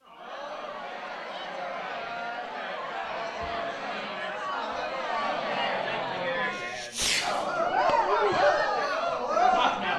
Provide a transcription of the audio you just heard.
(no speech)